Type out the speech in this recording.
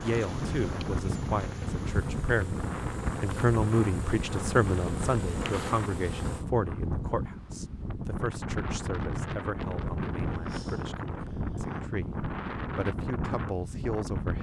Yale, too, was as quiet as a church prayer room, and Colonel Moody preached a sermon on Sunday to a congregation of 40 in the courthouse, the first church service ever held on the mainland of British Columbia. Tree, but a few couples heels over